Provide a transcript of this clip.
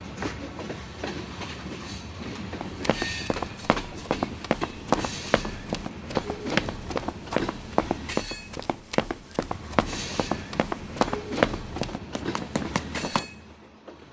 (no speech)